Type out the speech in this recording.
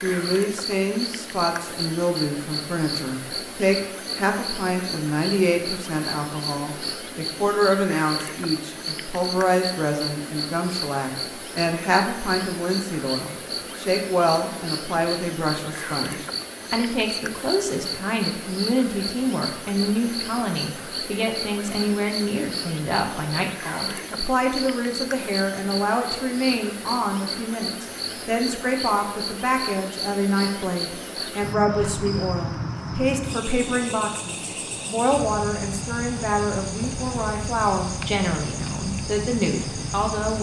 To remove stains, spots, and mildew from furniture, take half a pint of 98% alcohol, a quarter of an ounce each of pulverized resin and gum shellac, and half a pint of linseed oil. Shake well and apply with a brushless sponge. And it takes the closest kind of community teamwork and youth colony to get things anywhere near cleaned up by nightfall. Apply to the roots of the hair and allow it to remain on a few minutes. Then scrape off with the back edge of a knife blade and rub with sweet oil. Paste for papering boxes. Boil water and stir in batter of wheat or rye flour, generally known as the nougat, although